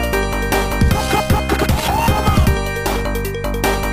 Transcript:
(no speech)